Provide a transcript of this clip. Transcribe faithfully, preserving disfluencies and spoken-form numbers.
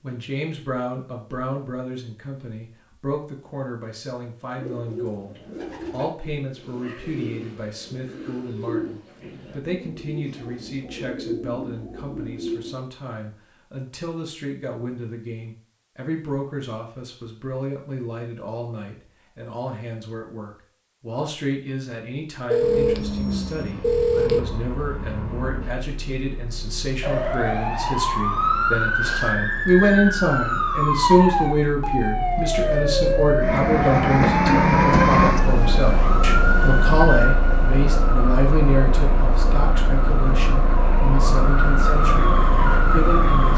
when James Brown of Brown Brothers and Company broke the corner by selling five million gold. All payments were repudiated by Smith, Gould and Martin, but they continued to receive checks at Belden and Company's for some time until the street got wind of the game. Every broker's office was brilliantly lighted all night, and all hands were at work. Wall Street is at any time an interesting study, but it was never at a more agitated and sensational period in its history than at this time. We went inside, and as soon as the waiter appeared, Mister Edison ordered apple dumplings and apple pie for himself. Macaulay based the lively narrative of stock speculation in the seventeenth century, given in the